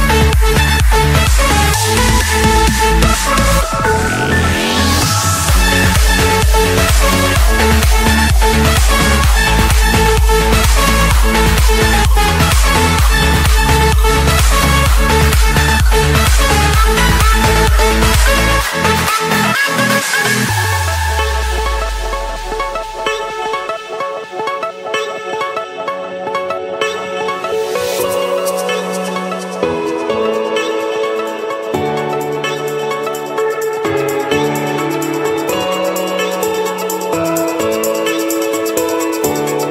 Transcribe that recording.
(no speech)